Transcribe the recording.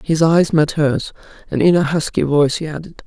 His eyes met hers, and in a husky voice he added,